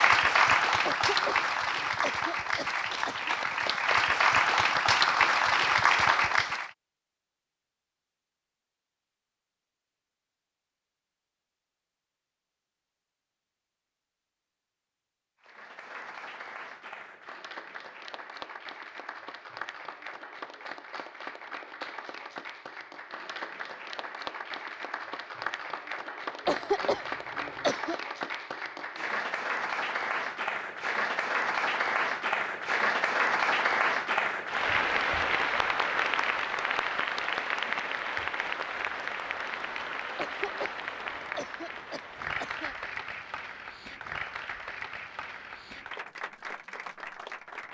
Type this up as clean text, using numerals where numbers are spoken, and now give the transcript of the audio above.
(no speech)